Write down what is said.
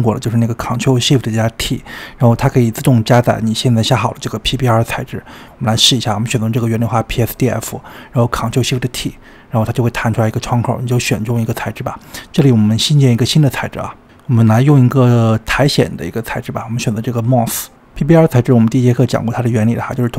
过了，就是那个 Ctrl+Shift 加 T， 然后它可以自动加载你现在下好了这个 PBR 材质。我们来试一下，我们选择这个原点化 PSDF， 然后 Ctrl+Shift T， 然后它就会弹出来一个窗口，你就选中一个材质吧。这里我们新建一个新的材质啊，我们来用一个苔藓的一个材质吧，我们选择这个 Moss。PBR 材质我们第一节课讲过它的原理了哈，就是